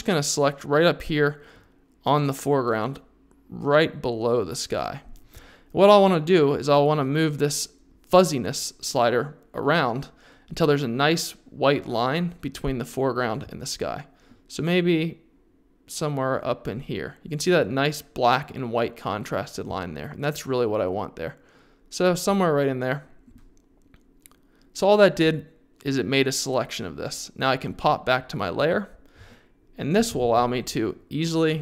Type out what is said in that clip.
going to select right up here on the foreground, right below the sky. What I want to do is I want to move this fuzziness slider around until there's a nice white line between the foreground and the sky. So maybe somewhere up in here. You can see that nice black and white contrasted line there, and that's really what I want there. So somewhere right in there. So all that did is it made a selection of this. Now I can pop back to my layer, and this will allow me to easily